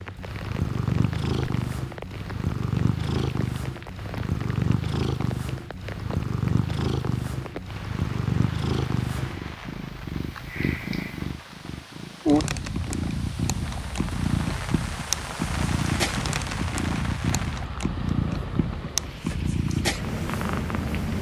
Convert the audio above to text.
(no speech)